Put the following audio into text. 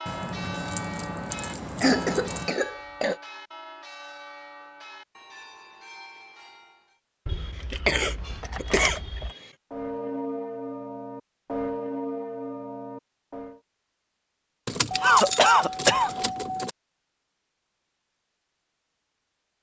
(no speech)